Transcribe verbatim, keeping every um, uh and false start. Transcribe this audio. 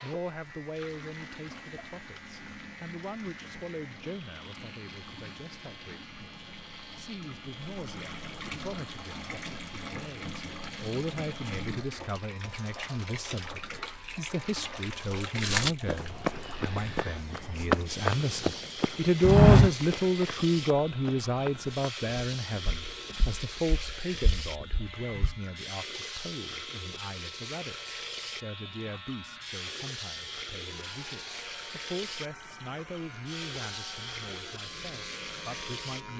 Nor have the whales any taste for the tropics, and the one which swallowed Jonah was not able to digest that great meal. Seized with nausea, he vomited it for fifteen days. All that I have been able to discover in connection with this subject is the history told me long ago by my friend Niels Andersen. It adores as little the true God who resides above there in heaven as the false pagan god who dwells near the Arctic pole in the Isle of the Rabbits, where the dear beast goes sometimes to pay him a visit. The fault rests neither with Niels Andersen nor with myself, but with my